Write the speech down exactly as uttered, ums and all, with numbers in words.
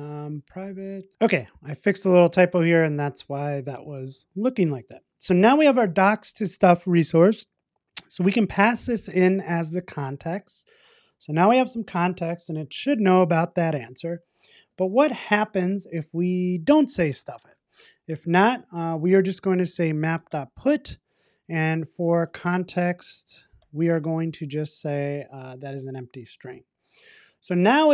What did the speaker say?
Um, private. Okay, I fixed a little typo here, and that's why that was looking like that. So now we have our docs to stuff resource. So we can pass this in as the context. So now we have some context, and it should know about that answer. But what happens if we don't say stuff it? If not, uh, we are just going to say map.put. And for context, we are going to just say uh, that is an empty string. So now